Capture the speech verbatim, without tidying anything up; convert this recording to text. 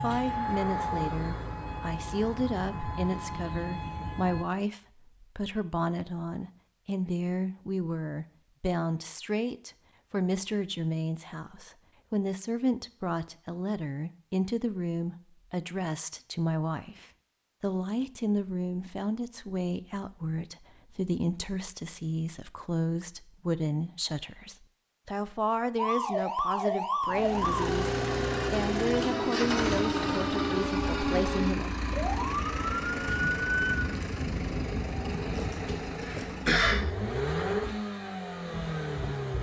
Five minutes later, I sealed it up in its cover. My wife put her bonnet on, and there we were, bound straight for Mister Germain's house, when the servant brought a letter into the room addressed to my wife. The light in the room found its way outward through the interstices of closed wooden shutters. So far, there is no positive brain disease, and there is accordingly no sort of reason for placing him.